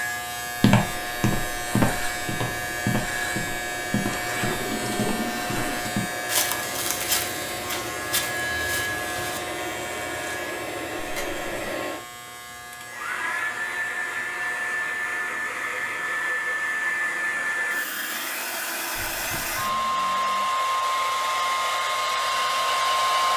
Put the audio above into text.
(no speech)